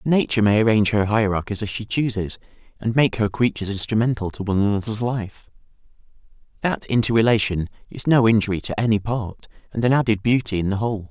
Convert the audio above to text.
Nature may arrange her hierarchies as she chooses, and make her creatures instrumental to one another's life. That interrelation is no injury to any part, and an added beauty in the whole.